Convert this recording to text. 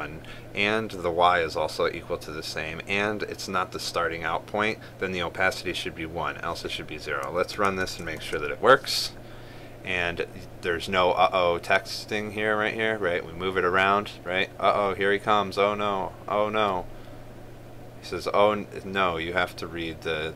and the y is also equal to the same, and it's not the starting out point, then the opacity should be 1, else it should be 0. Let's run this and make sure that it works. And there's no uh-oh texting here, right? We move it around, right? Uh-oh, here he comes. Oh no, oh no. He says, oh no, you have to read the